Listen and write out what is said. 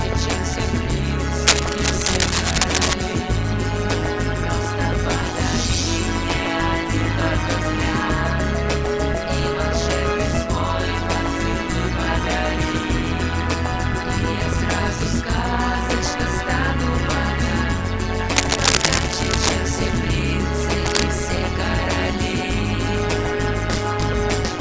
(no speech)